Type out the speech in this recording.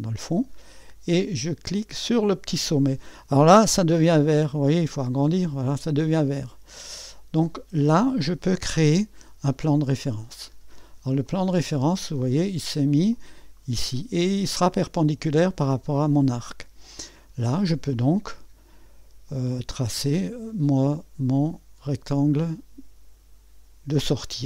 dans le fond, et je clique sur le petit sommet. Alors là, ça devient vert. Vous voyez, il faut agrandir. Voilà, ça devient vert. Donc là, je peux créer un plan de référence. Alors le plan de référence, vous voyez, il s'est mis ici. Et il sera perpendiculaire par rapport à mon arc. Là, je peux donc tracer mon rectangle de sortie.